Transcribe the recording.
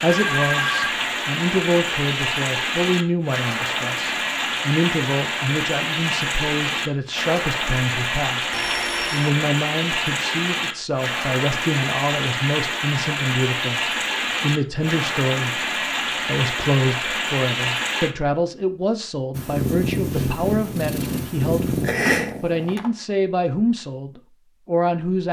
As it was, an interval occurred before I fully knew my own distress, an interval in which I even supposed that its sharpest pangs were past, and when my mind could soothe itself by resting in all that was most innocent and beautiful, in the tender story that was closed forever. Said Traddles, it was sold by virtue of the power of management he held, but I needn't say by whom sold, or on whose